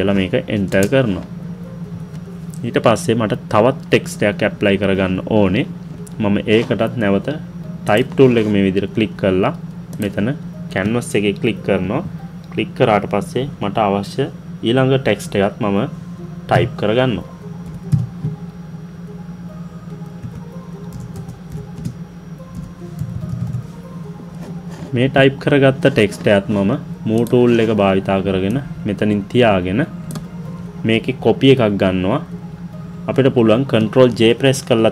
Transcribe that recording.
කියලා මේක එන්ටර් කරනවා. ඊට පස්සේ මට තවත් ටෙක්ස්ට් එකක් ඇප්ලයි කරගන්න ඕනේ. මම ඒකටත් නැවත type tool එක මේ විදිහට ක්ලික් කරලා මෙතන canvas එකේ ක්ලික් කරනවා. ක්ලික් කරාට පස්සේ මට අවශ්‍ය ඊළඟ ටෙක්ස්ට් එකත් මම type කරගන්නවා. මේ type කරගත්ත ටෙක්ස්ට් එකත් මම move tool එක භාවිතා කරගෙන මෙතනින් තියාගෙන මේකේ copy එකක් ගන්නවා. අපිට පුළුවන් control J press කරලා